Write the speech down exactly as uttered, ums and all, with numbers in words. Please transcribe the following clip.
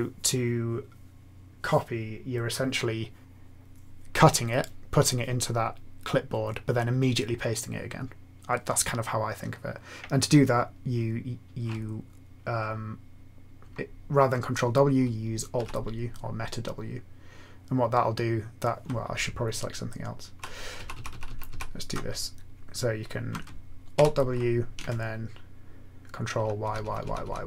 to copy, you're essentially cutting it, putting it into that clipboard, but then immediately pasting it again. I, that's kind of how I think of it. And to do that, you you um, it, rather than Control W, you use Alt W or Meta W. And what that'll do, that well, I should probably select something else. Let's do this. So you can Alt W and then Control Y, Y, Y, Y,